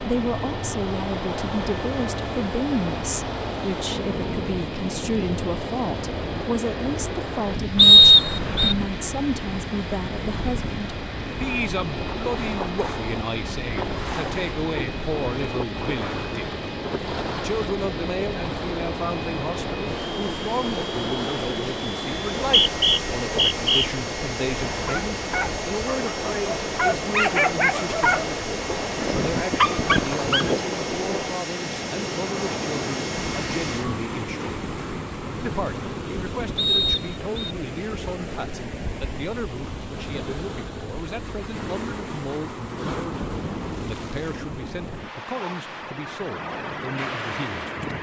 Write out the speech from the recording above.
They were also liable to be divorced for barrenness, which, if it could be construed into a fault, was at least the fault of nature, and might sometimes be that of the husband. "He's a bloody ruffian, I say, to take away poor little Willie Dick." The children of the Male and Female Foundling Hospital, who thronged the windows overlooking the sea, were delighted when a correct edition of the date of the baby, and a word of praise was due to them whose sisters were reported, for their actions had the element of forefathers and motherless children of genuinely interesting nature. Departing, he requested that it should be told to his dear son Patsy that the other boot which he had been looking for was at present under the commode in the third room, and that the pair should be sent to Cullen's to be soled, if only as the heels were taken.